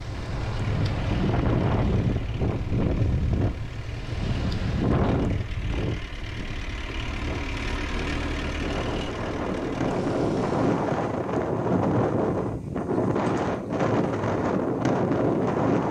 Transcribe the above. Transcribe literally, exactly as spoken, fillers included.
(no speech)